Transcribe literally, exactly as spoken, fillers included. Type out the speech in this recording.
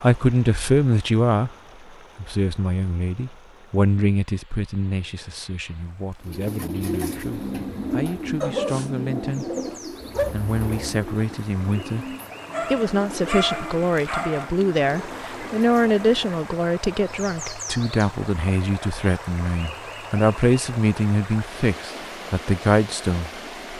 "I couldn't affirm that you are," observes my young lady, wondering at his pertinacious assertion of what was evidently no truth. "Are you truly stronger, Linton? And when we separated in winter?" It was not sufficient glory to be a blue there, nor an additional glory to get drunk. Too dappled and hazy to threaten rain, and our place of meeting had been fixed at the Guidestone.